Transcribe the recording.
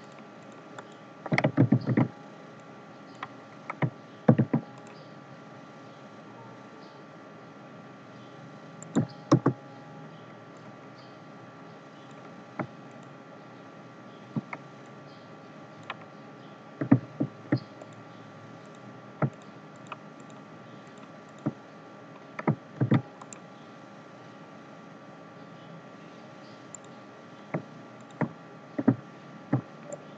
(no speech)